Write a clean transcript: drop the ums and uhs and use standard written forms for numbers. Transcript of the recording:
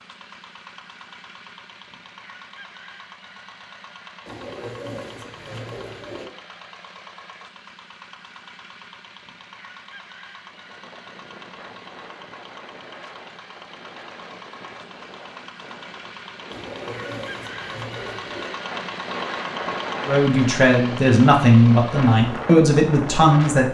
Road you tread, there's nothing but the night. Birds of it with tongues that